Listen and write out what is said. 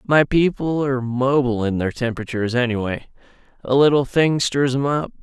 My people are mobile in their temperatures anyway. A little thing stirs them up,